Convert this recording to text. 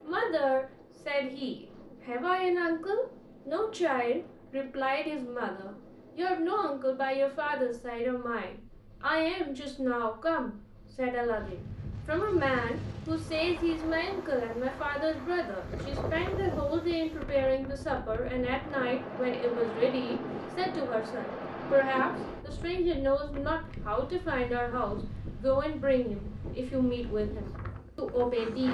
"Mother," said he, "have I an uncle?" "No, child," replied his mother. "You have no uncle by your father's side or mine." "I am just now come," said Aladdin, "from a man who says he is my uncle and my father's brother." She spent the whole day in preparing the supper, and at night, when it was ready, said to her son, "Perhaps the stranger knows not how to find our house. Go and bring him, if you meet with him." To obey these